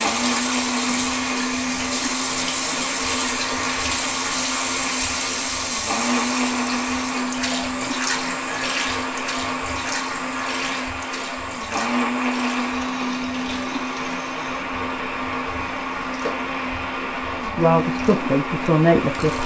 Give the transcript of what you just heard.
Rob was flustered before Nate looked up.